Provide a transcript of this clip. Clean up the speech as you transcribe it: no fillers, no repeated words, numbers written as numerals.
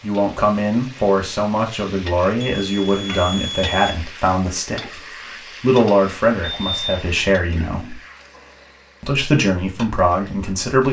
You won't come in for so much of the glory as you would have done if they hadn't found the stick. Little Lord Frederick must have his share, you know. Push the journey from Prague in considerably